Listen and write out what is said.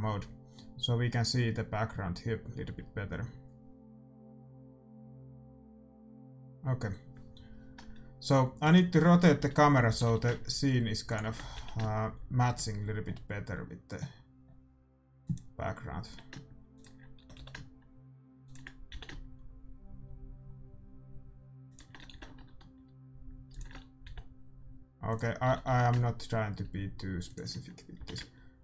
mode, so we can see the background here a little bit better. Okay, so I need to rotate the camera so the scene is kind of matching a little bit better with the background. Okay, I am not trying to be too specific with this.